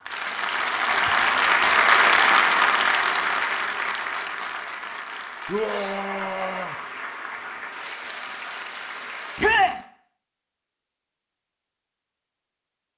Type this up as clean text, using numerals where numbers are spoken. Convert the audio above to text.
(no speech)